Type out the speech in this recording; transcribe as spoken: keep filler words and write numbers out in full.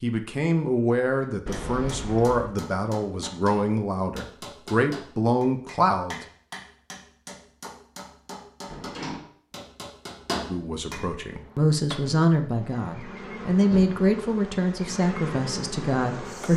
He became aware that the furnace roar of the battle was growing louder. Great blown cloud, who was approaching. Moses was honored by God, and they made grateful returns of sacrifices to God for